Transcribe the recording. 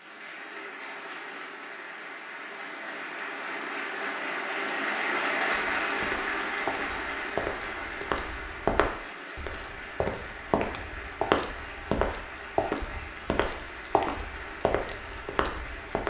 (no speech)